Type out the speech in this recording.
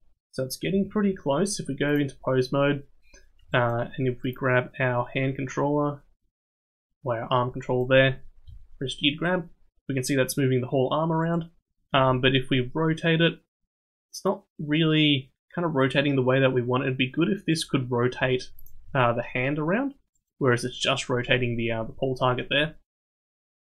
So it's getting pretty close. If we go into pose mode, and if we grab our hand controller, or our arm controller there, press G to grab, we can see that's moving the whole arm around. But if we rotate it, it's not really kind of rotating the way that we want. It'd be good if this could rotate the hand around, whereas it's just rotating the pull target there.